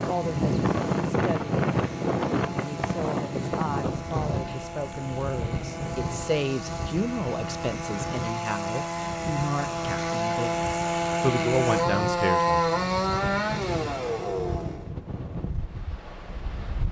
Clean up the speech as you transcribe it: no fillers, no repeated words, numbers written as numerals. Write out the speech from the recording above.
Calder has become steadier, and he saw that his eyes followed the spoken words. "It saves funeral expenses anyhow," remarked Captain Biggs. So the girl went downstairs.